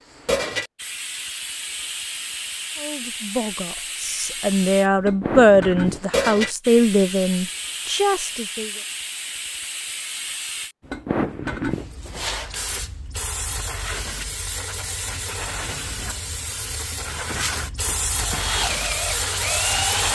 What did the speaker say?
Boggarts, and they are a burden to the house they live in, just as they were.